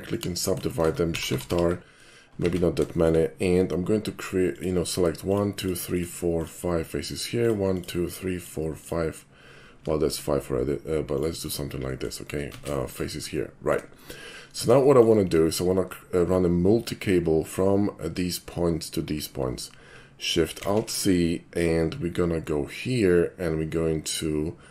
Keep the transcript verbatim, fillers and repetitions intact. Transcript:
click and subdivide them, Shift R, maybe not that many, and I'm going to create, you know, select one, two, three, four, five faces here, one, two, three, four, five. Well, that's five already, uh, but let's do something like this, okay? Uh, faces here, right? So now what I want to do is I want to uh, run a multi-cable from uh, these points to these points. Shift Alt C, and we're gonna go here, and we're going to